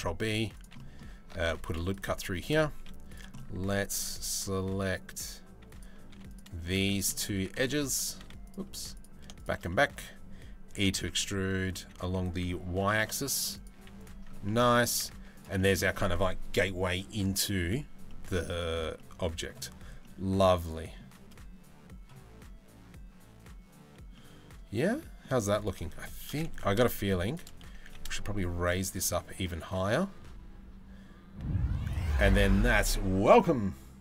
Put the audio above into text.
Control B, put a loop cut through here. Let's select these two edges. Oops, back and back. E to extrude along the y-axis. Nice. And there's our kind of like gateway into the object. Lovely. Yeah, how's that looking? I got a feeling we should probably raise this up even higher. And then that's welcome.